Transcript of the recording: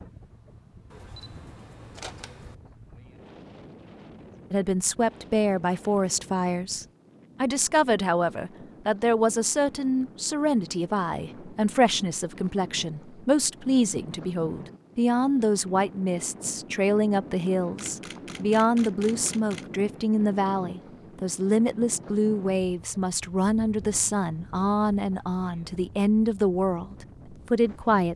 It had been swept bare by forest fires. I discovered, however, that there was a certain serenity of eye and freshness of complexion, most pleasing to behold. Beyond those white mists trailing up the hills, beyond the blue smoke drifting in the valley, those limitless blue waves must run under the sun on and on to the end of the world. Footed quietly